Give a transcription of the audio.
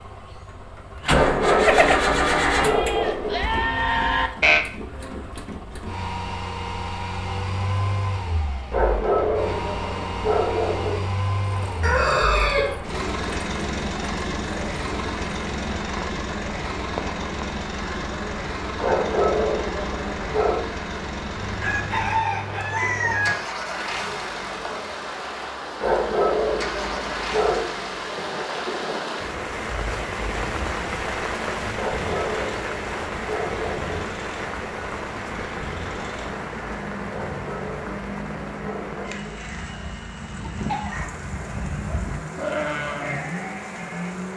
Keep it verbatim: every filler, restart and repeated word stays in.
(no speech)